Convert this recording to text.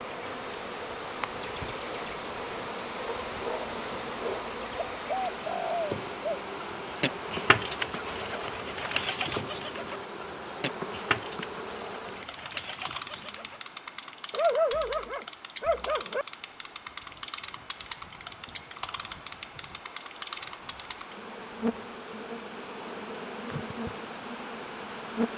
(no speech)